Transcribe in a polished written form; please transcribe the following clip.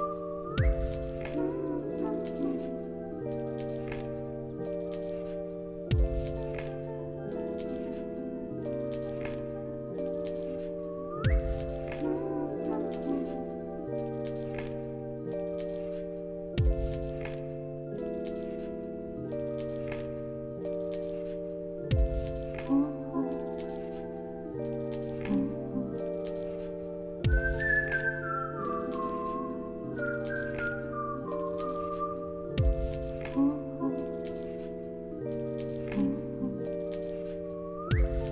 (no speech)